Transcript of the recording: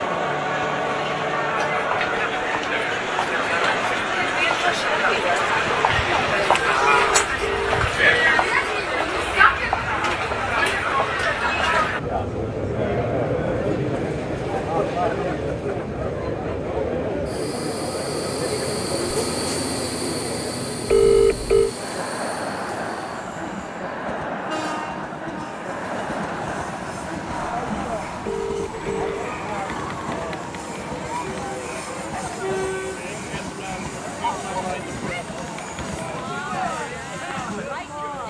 (no speech)